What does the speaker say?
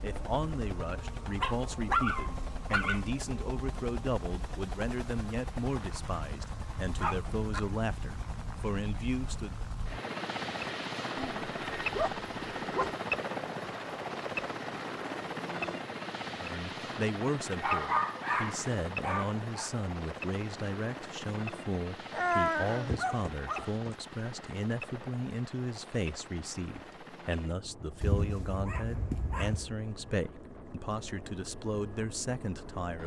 If on they rushed, repulse repeated, and indecent overthrow doubled would render them yet more despised, and to their foes a laughter, for in view stood... They worse abhorred, he said, and on his son with rays direct shone full, he all his father full expressed ineffably into his face received, and thus the filial Godhead, answering spake, and postured to displode their second tire